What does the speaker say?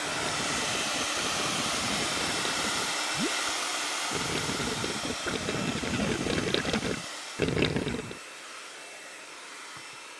(no speech)